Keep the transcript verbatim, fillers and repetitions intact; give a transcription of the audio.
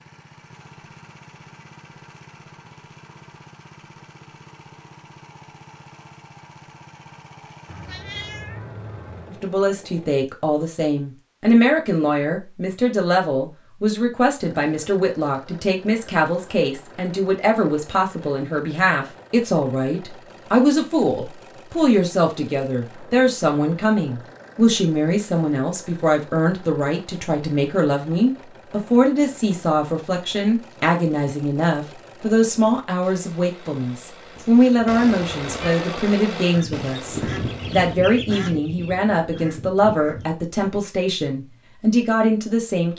As toothache all the same. An American lawyer, Mister DeLevel, was requested by Mister Whitlock to take Miss Cavell's case and do whatever was possible in her behalf. "It's all right. I was a fool. Pull yourself together. There's someone coming." "Will she marry someone else before I've earned the right to try to make her love me?" afforded a seesaw of reflection, agonizing enough for those small hours of wakefulness when we let our emotions play the primitive games with us. That very evening he ran up against the lover at the Temple station, and he got into the same